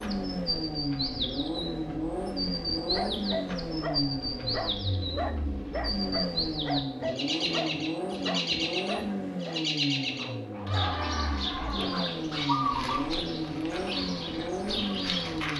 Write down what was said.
(no speech)